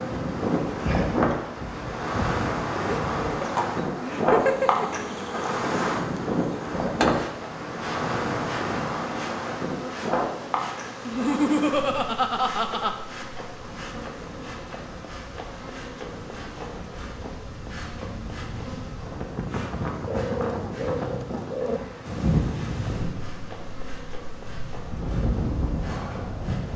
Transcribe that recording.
(no speech)